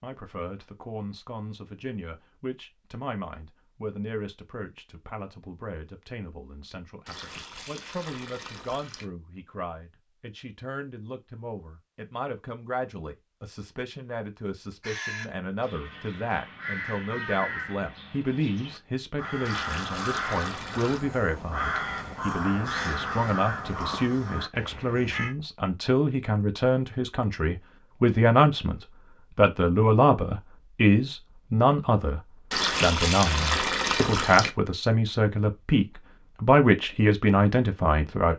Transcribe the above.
I preferred the corn scones of Virginia, which, to my mind, were the nearest approach to palatable bread obtainable in Central Africa. "What trouble you must have gone through!" he cried, and she turned and looked him over. It might have come gradually, a suspicion added to a suspicion and another to that, until no doubt was left. He believes his speculations on this point will be verified. He believes he is strong enough to pursue his explorations until he can return to his country with the announcement that the Lualaba is none other than the Nile, a little cap with a semicircular peak by which he has been identified throughout